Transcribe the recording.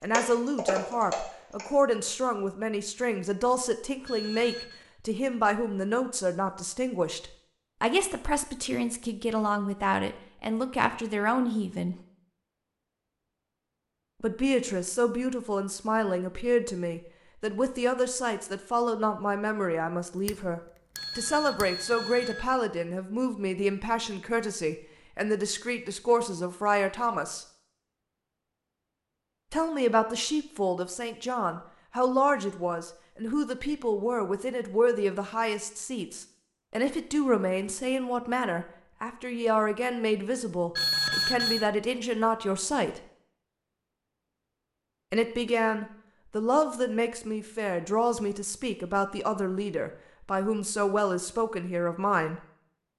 and as a lute and harp, a cordon strung with many strings, a dulcet tinkling make to him by whom the notes are not distinguished. I guess the Presbyterians could get along without it and look after their own heathen. But Beatrice, so beautiful and smiling, appeared to me, that with the other sights that followed not my memory I must leave her. To celebrate so great a paladin have moved me the impassioned courtesy and the discreet discourses of Friar Thomas. Tell me about the sheepfold of St. John, how large it was, and who the people were within it worthy of the highest seats. And if it do remain, say in what manner, after ye are again made visible, it can be that it injure not your sight. And it began, The love that makes me fair draws me to speak about the other leader, by whom so well is spoken here of mine.